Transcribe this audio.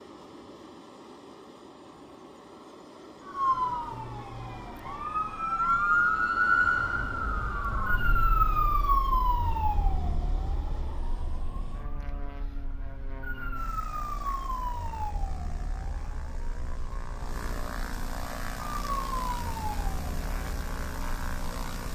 (no speech)